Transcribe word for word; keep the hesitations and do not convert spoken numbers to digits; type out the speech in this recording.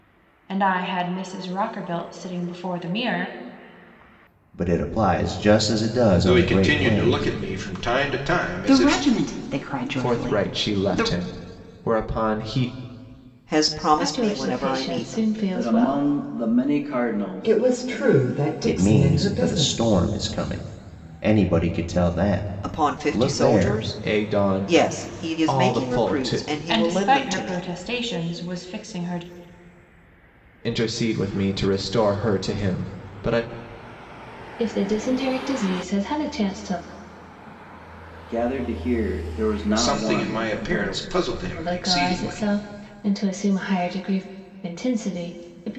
And I had Missus Rockerbilt sitting before the mirror. But it applies just as it does. So he continued to look at me from time to time. The regiment, they cried joyfully. Forthright she left the... him, whereupon he has promised me whenever I meet soon feels well. Among the many cardinals, it was true that it means that the storm is coming. Anybody could tell that. Upon fifty Look soldiers? There. Dawn. Yes, he is All making recruits, and he and will despite her protestations, was fixing her. Intercede with me to restore her to him, but I. If the dysenteric disease has had a chance to. Gathered to hear, there was not something in my appearance puzzled him exceedingly. Itself, and to assume a higher degree of intensity.